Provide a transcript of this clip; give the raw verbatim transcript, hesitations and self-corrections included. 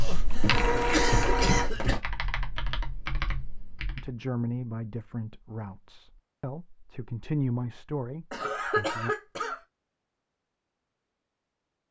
to Germany by different routes. Well, to continue my story,